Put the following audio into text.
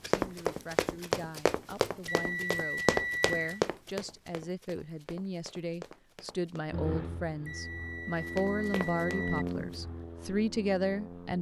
in the refractory guy up the winding road, where, just as if it had been yesterday, stood my old friends, my 4 Lombardy poplars, 3 together and